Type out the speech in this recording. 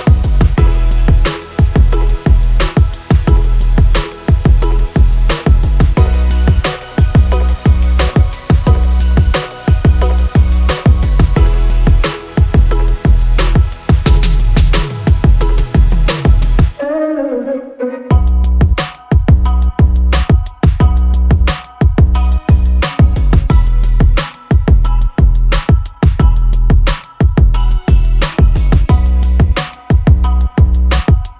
(no speech)